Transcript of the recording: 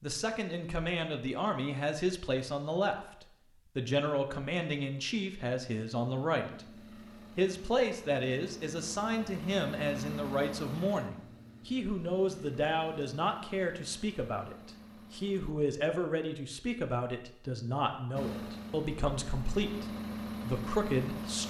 The second in command of the army has his place on the left. The general commanding in chief has his on the right. His place, that is assigned to him as in the rites of mourning. He who knows the Tao does not care to speak about it. He who is ever ready to speak about it does not know it. It becomes complete. The crooked straight.